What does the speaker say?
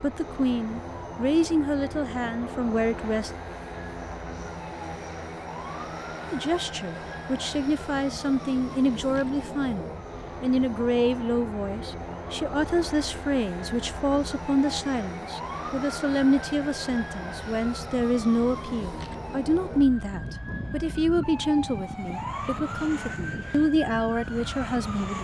But the queen, raising her little hand from where it rested, a gesture which signifies something inexorably final, and in a grave, low voice, she utters this phrase which falls upon the silence with the solemnity of a sentence whence there is no appeal. I do not mean that, but if you will be gentle with me, it will comfort me. Through the hour at which her husband would